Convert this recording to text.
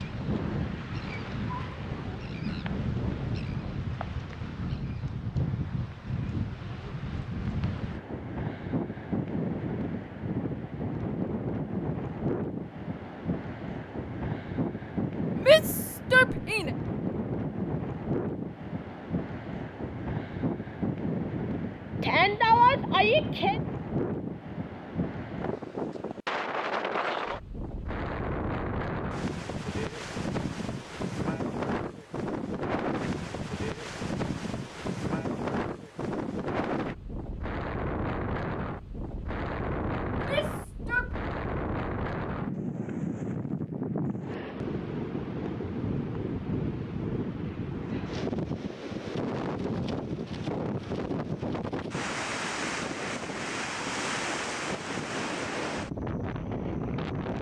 Mr. Peanut! $10? Are you kidding?